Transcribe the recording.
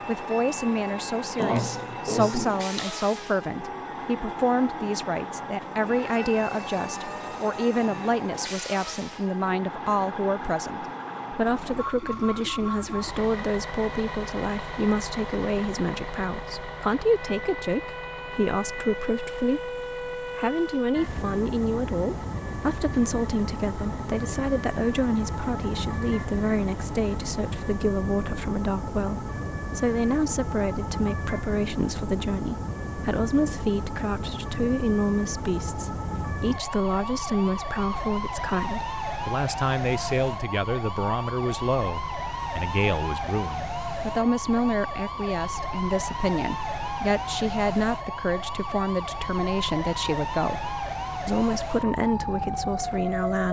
With voice and manner so serious, so solemn, and so fervent, he performed these rites, that every idea of jest, or even of lightness, was absent from the mind of all who were present. But after the crooked magician has restored those poor people to life, you must take away his magic powers. "Can't you take it, Jake?" he asked reproachfully. "Haven't you any fun in you at all?" After consulting together, they decided that Ojo and his party should leave the very next day to search for the gill of water from a dark well. So they now separated to make preparations for the journey. At Ozma's feet crouched 2 enormous beasts, each the largest and most powerful of its kind. The last time they sailed together, the barometer was low, and a gale was brewing. But though Miss Milner acquiesced in this opinion, yet she had not the courage to form the determination that she would go. It has almost put an end to wicked sorcery in our land.